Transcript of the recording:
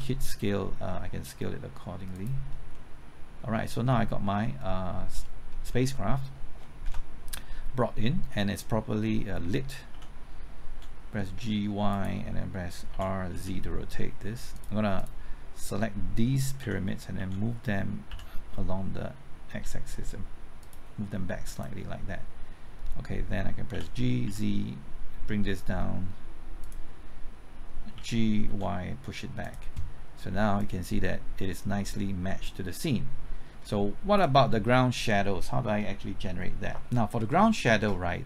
kit scale, I can scale it accordingly. Alright, so now I got my spacecraft brought in, and it's properly lit. Press GY and then press RZ to rotate this. I'm gonna select these pyramids and then move them along the x-axis and move them back slightly like that. Okay, then I can press GZ, bring this down, GY, push it back. So now you can see that it is nicely matched to the scene. So what about the ground shadows? How do I actually generate that? Now for the ground shadow, right,